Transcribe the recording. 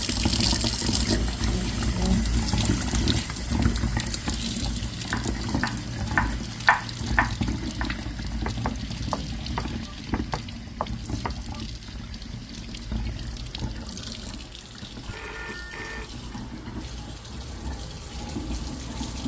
(no speech)